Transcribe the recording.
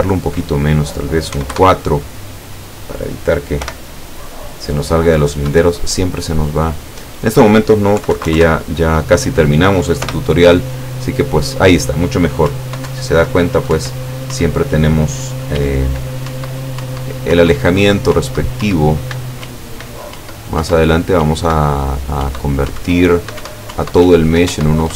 un poquito menos, tal vez un 4, para evitar que se nos salga de los linderos. Siempre se nos va. En este momento no, porque ya casi terminamos este tutorial, así que pues ahí está, mucho mejor. Si se da cuenta, pues siempre tenemos el alejamiento respectivo. Más adelante vamos a convertir a todo el mesh en un